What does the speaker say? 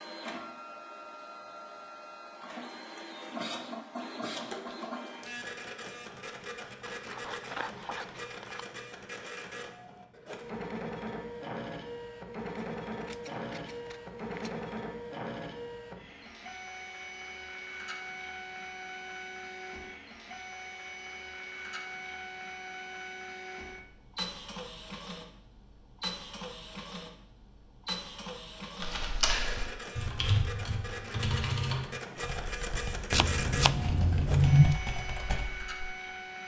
(no speech)